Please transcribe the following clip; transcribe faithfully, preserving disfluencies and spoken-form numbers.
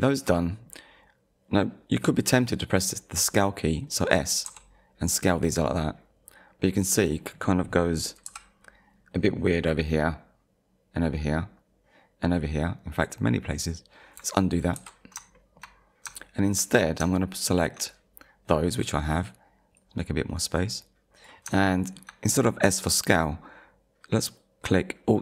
Those done. Now, you could be tempted to press the scale key, so S, and scale these like that. But you can see it kind of goes a bit weird over here, and over here, and over here. In fact, many places. Let's undo that. And instead, I'm going to select those, which I have, make a bit more space. And instead of S for scale, let's click Alt